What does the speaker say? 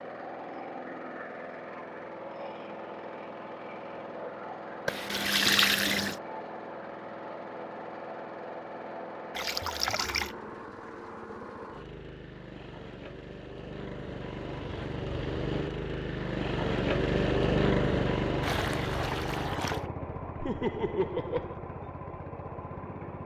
(no speech)